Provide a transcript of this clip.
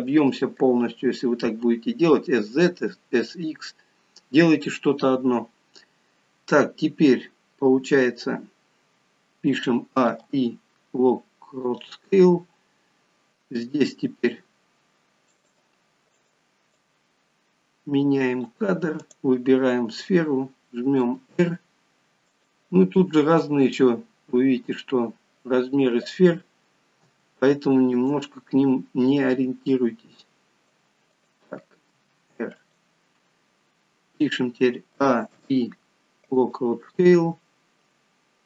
Бьемся полностью, если вы так будете делать. SZ, SX. Делайте что-то одно. Так, теперь получается пишем AI log road scale. Здесь теперь меняем кадр, выбираем сферу, жмем R. Ну и тут же разные еще, вы видите, что размеры сфер, поэтому немножко к ним не ориентируйтесь. Так, R. Пишем теперь AI log road scale.